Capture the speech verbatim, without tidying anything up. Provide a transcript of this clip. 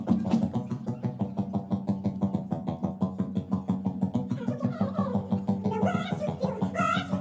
(no speech)